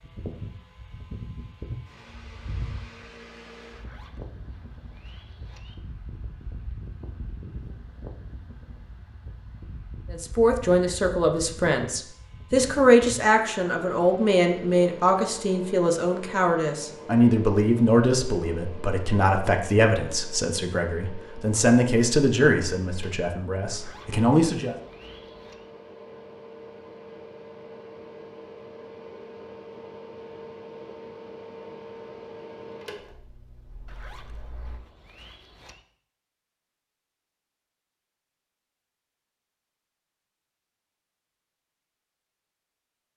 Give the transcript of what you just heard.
Thenceforth joined the circle of his friends. This courageous action of an old man made Augustine feel his own cowardice. I neither believe nor disbelieve it, but it cannot affect the evidence, said Sir Gregory. Then send the case to the jury, said Mr. Chaffanbrass. It can only suggest...